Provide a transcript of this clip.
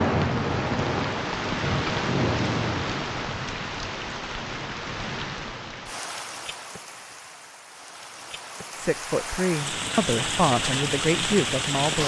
"6'3", other fought under the Great Duke of Marlborough.